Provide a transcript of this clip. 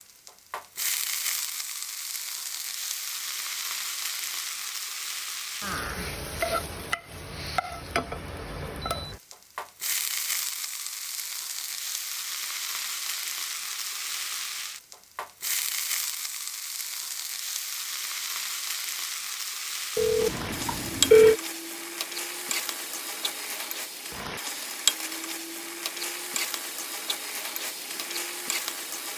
(no speech)